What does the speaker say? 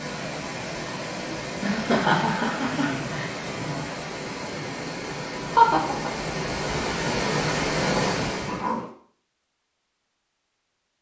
(no speech)